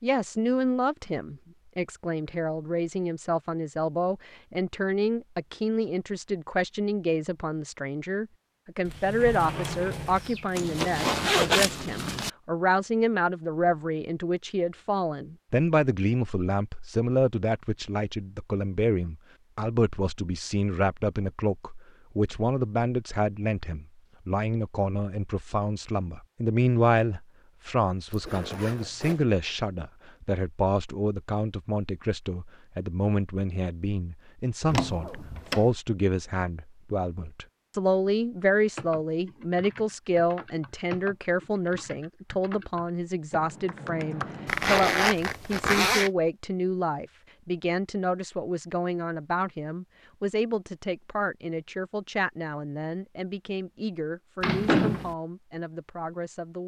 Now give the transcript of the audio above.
"Yes, knew and loved him," exclaimed Harold, raising himself on his elbow and turning a keenly interested, questioning gaze upon the stranger. A Confederate officer, occupying the nest, addressed him, arousing him out of the reverie into which he had fallen. Then, by the gleam of a lamp similar to that which lighted the columbarium, Albert was to be seen wrapped up in a cloak which one of the bandits had lent him, lying in a corner in profound slumber. In the meanwhile, Franz was considering the singular shudder that had passed over the Count of Monte Cristo at the moment when he had been, in some sort, forced to give his hand to Albert. Slowly, very slowly, medical skill and tender, careful nursing told upon his exhausted frame, till at length he seemed to awake to new life, began to notice what was going on about him, was able to take part in a cheerful chat now and then, and became eager for news from home and of the progress of the